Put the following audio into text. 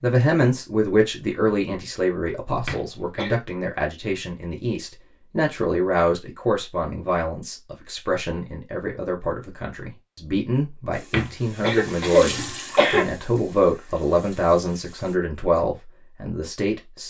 The vehemence with which the early anti-slavery apostles were conducting their agitation in the East naturally roused a corresponding violence of expression in every other part of the country. It was beaten by 1,800 majority in a total vote of 11,612, and the state